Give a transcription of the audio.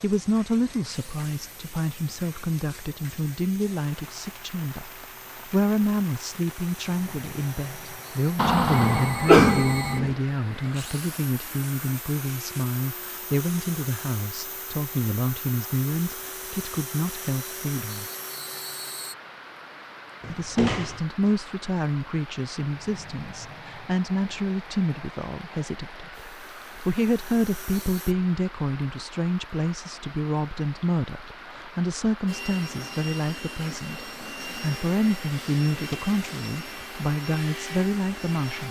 He was not a little surprised to find himself conducted into a dimly lighted sick chamber, where a man was sleeping tranquilly in bed. The old gentleman then helped the old lady out, and after looking at him with an approving smile, they went into the house, talking about him as they went. Kit could not help reading. The safest and most retiring creatures in existence, and naturally timid withal, hesitated, for he had heard of people being decoyed into strange places to be robbed and murdered, under circumstances very like the present, and for anything he knew to the contrary, by guides very like the Martian.